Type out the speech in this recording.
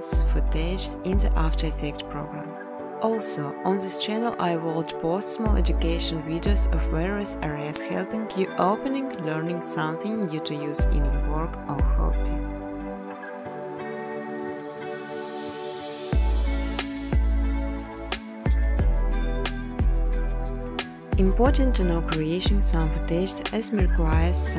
footage in the After Effects program. Also, on this channel I will post small education videos of various areas helping you learning something new to use in your work or hobby. Important to know creating some footage as requires